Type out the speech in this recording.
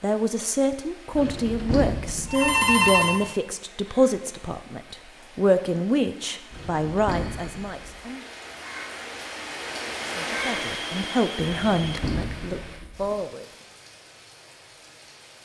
There was a certain quantity of work still to be done in the fixed deposits department, work in which, by rights as Mike's sympathetic and helping hand, might look forward.